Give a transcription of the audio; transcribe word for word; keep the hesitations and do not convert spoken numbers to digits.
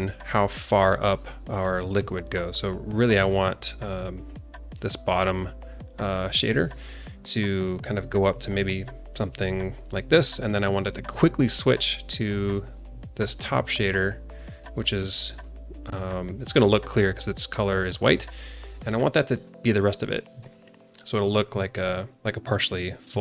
how far up our liquid goes. So really I want um, this bottom uh, shader to kind of go up to maybe something like this. And then I want it to quickly switch to this top shader, which is, um, it's gonna look clear because its color is white. And I want that to be the rest of it. So it'll look like a, like a partially full